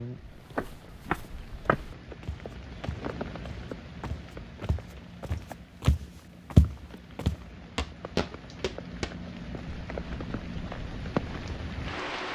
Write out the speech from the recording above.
(no speech)